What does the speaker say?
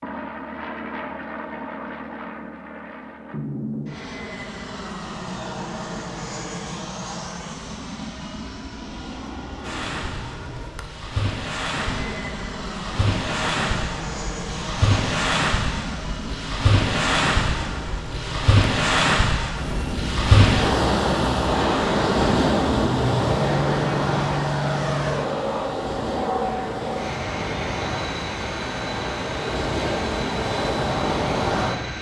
(no speech)